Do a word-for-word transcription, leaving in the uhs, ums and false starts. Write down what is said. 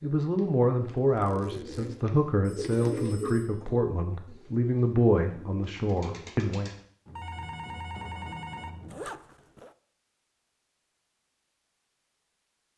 It was little more than four hours since the hooker had sailed from the creek of Portland, leaving the boy on the shore.